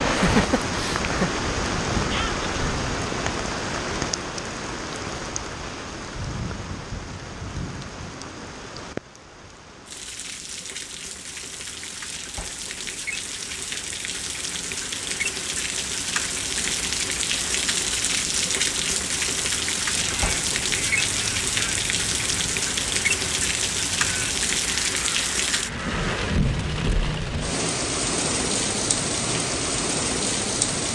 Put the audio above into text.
(no speech)